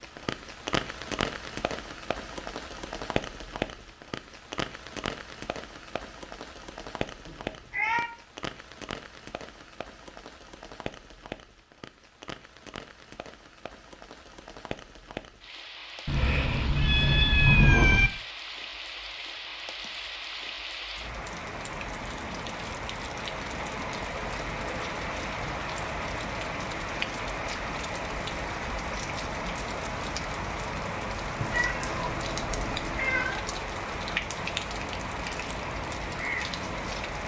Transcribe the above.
(no speech)